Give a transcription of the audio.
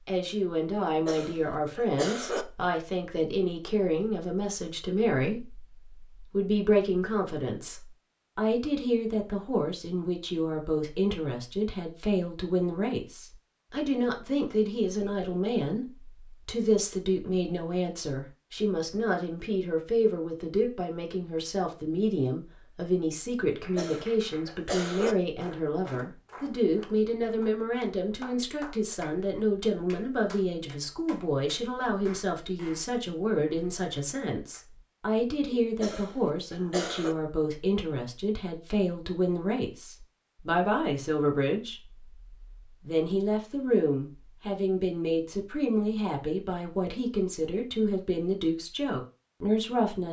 As you and I, my dear, are friends, I think that any carrying of a message to Mary would be breaking confidence. I did hear that the horse in which you are both interested had failed to win the race." "I do not think that he is an idle man." To this the Duke made no answer. She must not impede her favour with the Duke by making herself the medium of any secret communications between Mary and her lover. The Duke made another memorandum to instruct his son that no gentleman above the age of a schoolboy should allow himself to use such a word in such a sense. "I did hear that the horse in which you are both interested had failed to win the race." "Bye bye, Silverbridge." Then he left the room, having been made supremely happy by what he considered to have been the Duke's joke. Nurse Ruffner